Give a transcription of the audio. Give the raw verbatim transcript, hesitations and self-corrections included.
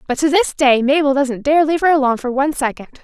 But to this day, Mabel doesn't dare leave her alone for one second.